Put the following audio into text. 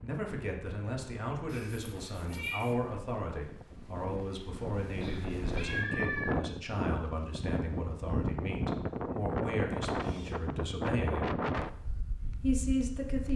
Never forget that unless the outward and visible signs of our authority are always before a native, he is as incapable as a child of understanding what authority means, or where is the danger of disobeying it. He sees the cathedral